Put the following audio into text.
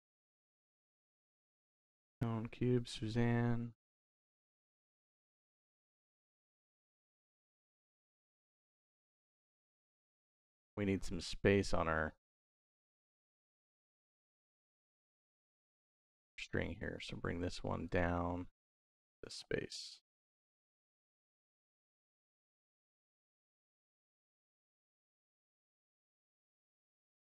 Cube, Suzanne. We need some space on our string here, so bring this one down the space.